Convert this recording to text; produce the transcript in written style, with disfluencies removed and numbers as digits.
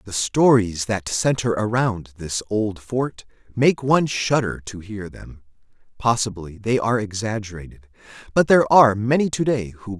The stories that center around this old fort make one shudder to hear them. Possibly they are exaggerated, but there are many today who